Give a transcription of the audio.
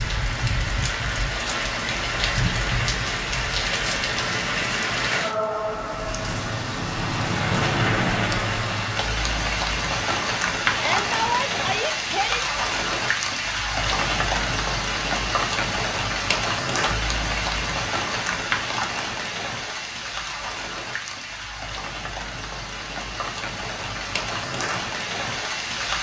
(no speech)